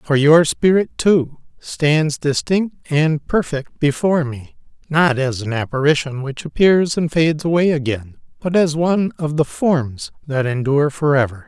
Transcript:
For your spirit, too, stands distinct and perfect before me, not as an apparition which appears and fades away again, but as one of the forms that endure forever.